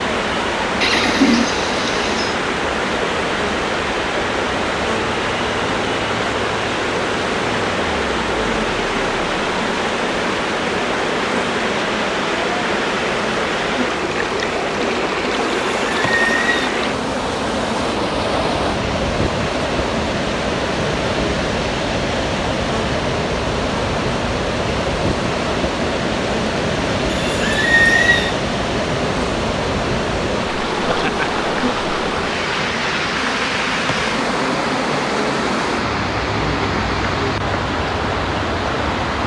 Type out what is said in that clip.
(no speech)